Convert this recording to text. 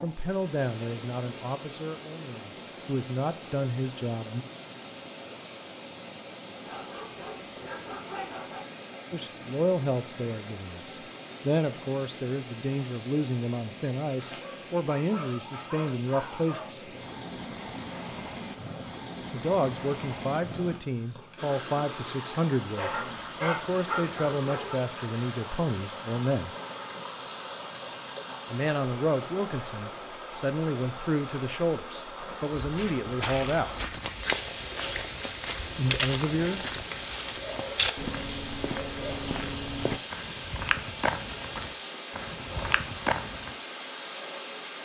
From Pennell down, there is not an officer or man who has not done his job. First, loyal help they are giving us. Then, of course, there is the danger of losing them on thin ice or by injuries sustained in rough places. The dogs, working 5 to a team, haul 5 to 600 weight, and of course they travel much faster than either ponies or men. The man on the rope, Wilkinson, suddenly went through to the shoulders, but was immediately hauled out. And Elsevier?